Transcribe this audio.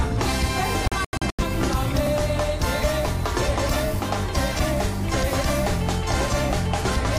(no speech)